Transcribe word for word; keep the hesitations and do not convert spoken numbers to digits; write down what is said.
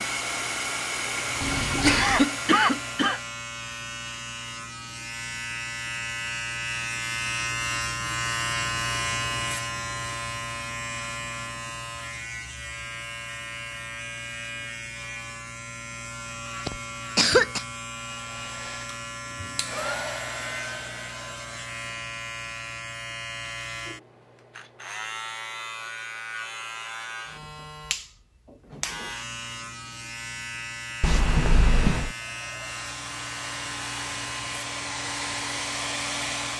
(no speech)